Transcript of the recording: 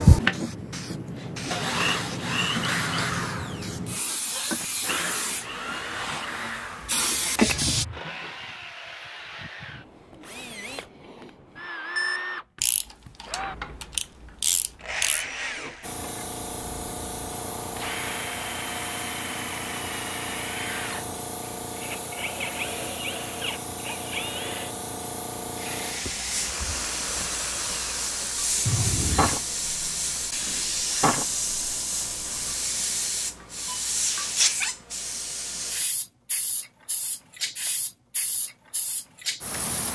(no speech)